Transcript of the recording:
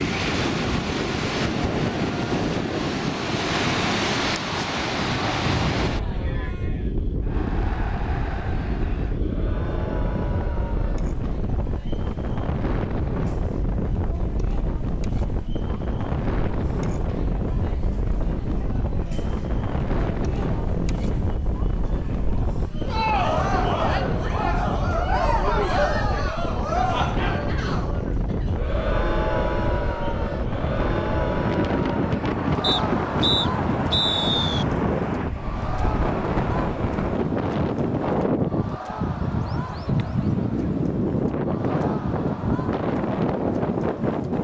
(no speech)